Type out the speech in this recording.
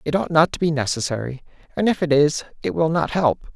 It ought not to be necessary, and if it is, it will not help.